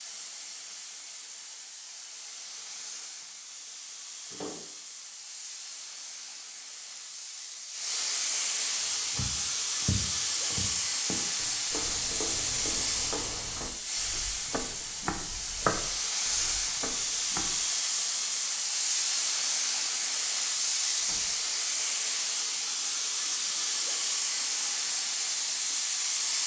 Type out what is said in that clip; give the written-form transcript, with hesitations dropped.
(no speech)